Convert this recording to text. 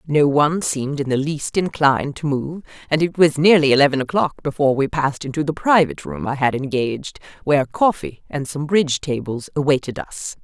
No one seemed in the least inclined to move, and it was nearly 11 o'clock before we passed into the private room I had engaged, where coffee and some bridge tables awaited us.